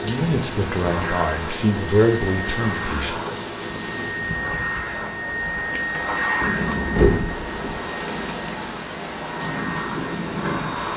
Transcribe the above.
Units look around the eye and seem invariably turn to patient.